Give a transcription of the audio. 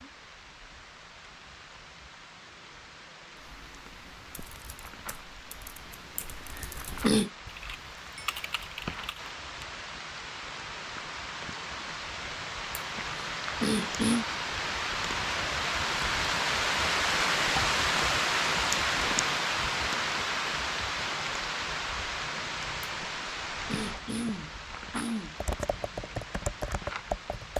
(no speech)